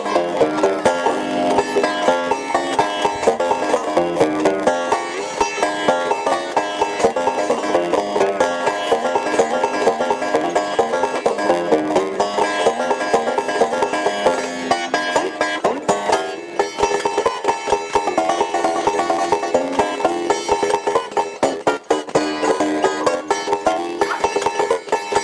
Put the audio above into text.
(no speech)